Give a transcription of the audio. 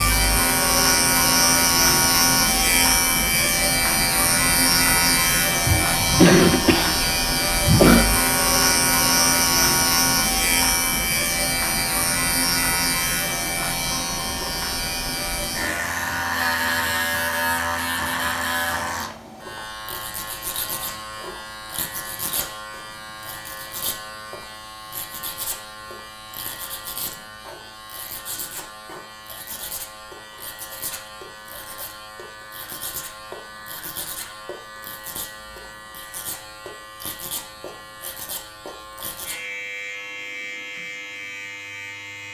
(no speech)